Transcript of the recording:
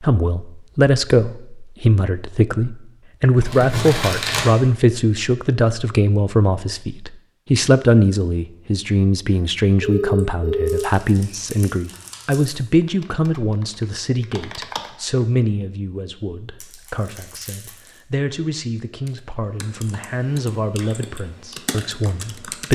"Well, let us go," he muttered thickly. And with wrathful heart, Robin Fitzooth shook the dust of Gamewell from off his feet. He slept uneasily, his dreams being strangely compounded of happiness and grief. "I was to bid you come at once to the city gate, so many of you as would," Carfax said, "there to receive the king's pardon from the hands of our beloved prince." Works 1.